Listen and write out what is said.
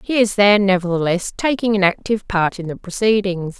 He is there nevertheless taking an active part in the proceedings.